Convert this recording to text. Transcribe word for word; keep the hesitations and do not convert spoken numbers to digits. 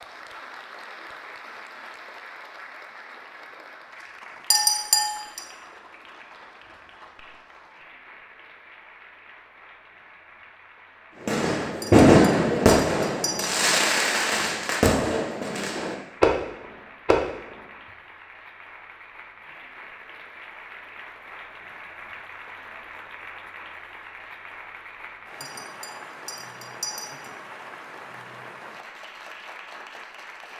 (no speech)